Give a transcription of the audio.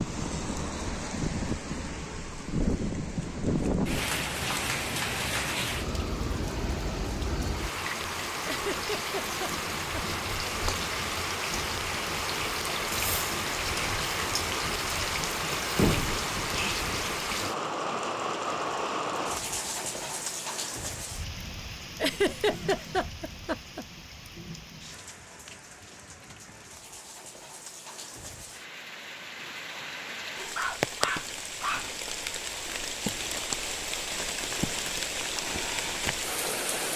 (no speech)